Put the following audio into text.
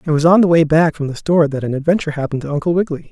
It was on the way back from the store that an adventure happened to Uncle Wiggily.